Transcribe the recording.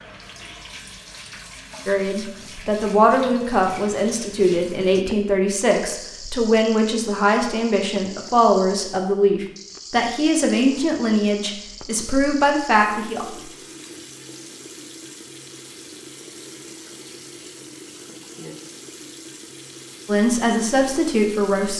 that the Waterloo Cup was instituted in 1836 to win which is the highest ambition of followers of the Leaf. That he is of ancient lineage is proved by the fact that he as a substitute for roast